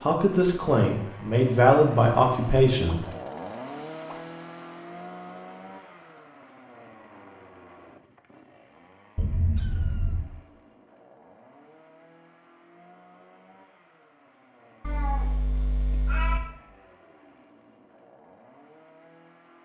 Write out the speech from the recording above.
How could this claim, made valid by occupation,